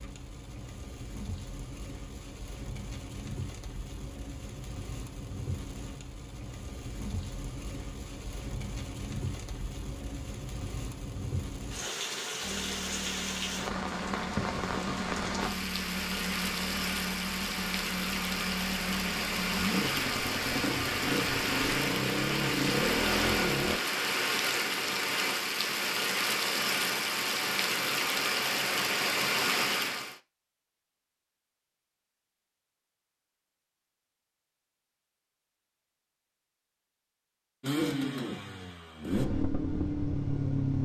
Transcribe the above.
(no speech)